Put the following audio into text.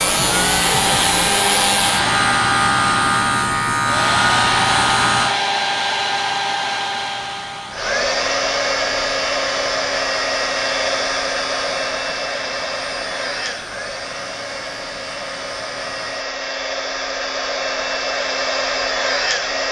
(no speech)